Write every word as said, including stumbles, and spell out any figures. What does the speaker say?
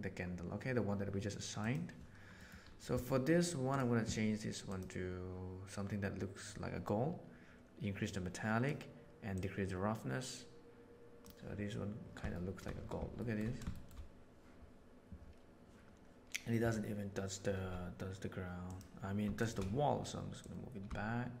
the candle, okay, the one that we just assigned. So for this one, I'm going to change this one to something that looks like a gold, increase the metallic and decrease the roughness. So this one kind of looks like a gold. Look at this, and it doesn't even touch the touch the ground. I mean, touch the wall. So I'm just going to move it back.